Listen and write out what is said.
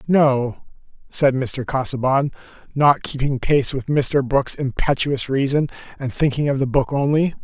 "No," said Mr. Casaubon, not keeping pace with Mr. Brooke's impetuous reason and thinking of the book only.